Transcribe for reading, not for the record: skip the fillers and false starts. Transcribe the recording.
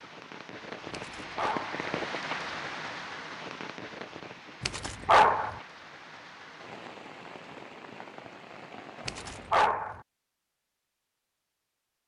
(no speech)